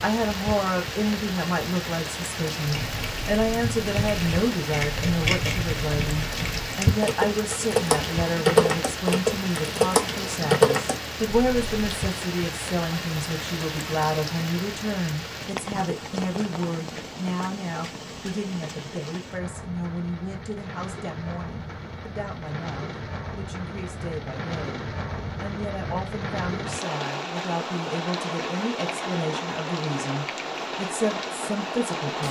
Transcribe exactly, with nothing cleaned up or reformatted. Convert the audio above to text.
I had a horror of anything that might look like suspicion, and I answered that I had no desire to know what she was writing, and yet I was certain that letter would have explained to me the cause of her sadness. But where is the necessity of selling things which you will be glad of when you return? Let's have it in every word, now, now, beginning at the very first no when you went to the house that morning. Doubt my love, which increased day by day, and yet I often found her sigh without being able to get any explanation of the reason, except some physical cause.